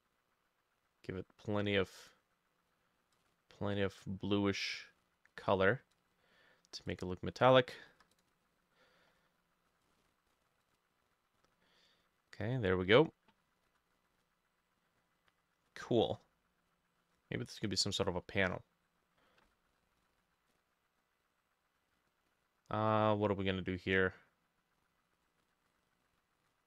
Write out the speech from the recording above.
Give it plenty of bluish color to make it look metallic. Okay, there we go. Cool. Maybe this could be some sort of a panel. What are we gonna do here?